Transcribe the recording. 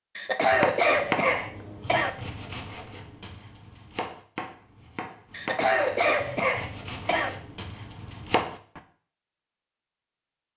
(no speech)